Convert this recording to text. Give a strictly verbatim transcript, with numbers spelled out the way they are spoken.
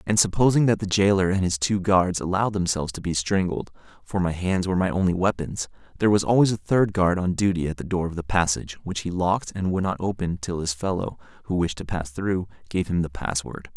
and supposing that the jailer and his two guards allowed themselves to be strangled, for my hands were my only weapons, there was always a third guard on duty at the door of the passage, which he locked and would not open till his fellow, who wished to pass through, gave him the password.